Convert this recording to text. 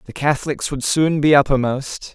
The Catholics would soon be uppermost.